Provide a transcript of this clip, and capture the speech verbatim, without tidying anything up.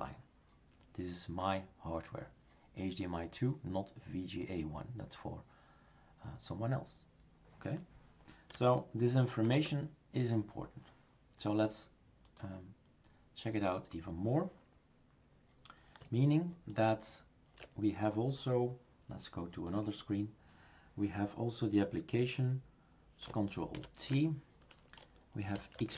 fine. This is my hardware. H D M I two, not V G A one. That's for uh, someone else. Okay? So this information is important. So let's um, check it out even more. Meaning that we have also, let's go to another screen, we have also the application, so Control T, we have X